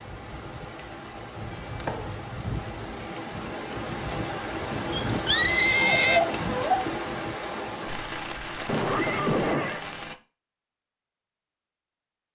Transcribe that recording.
(no speech)